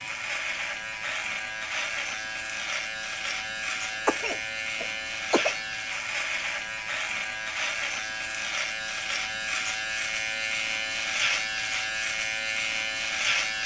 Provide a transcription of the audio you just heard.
(no speech)